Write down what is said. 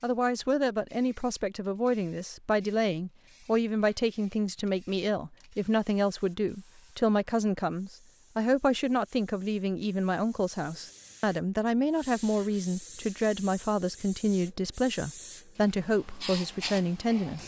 Otherwise, were there but any prospect of avoiding this, by delaying, or even by taking things to make me ill, if nothing else would do, till my cousin comes, I hope I should not think of leaving even my uncle's house, Madam, that I may not have more reason to dread my father's continued displeasure, than to hope for his returning tenderness.